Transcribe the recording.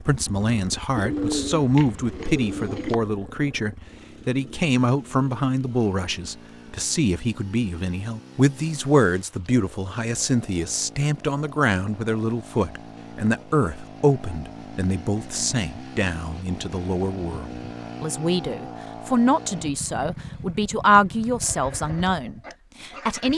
Prince Milan's heart was so moved with pity for the poor little creature that he came out from behind the bulrushes to see if he could be of any help. With these words, the beautiful Hyacinthia stamped on the ground with her little foot, and the earth opened, and they both sank down into the lower world. As we do, for not to do so would be to argue yourselves unknown. At any